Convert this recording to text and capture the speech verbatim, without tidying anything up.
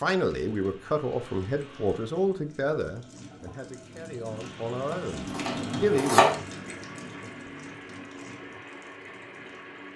Finally, we were cut off from headquarters altogether and had to carry on on our own. Really,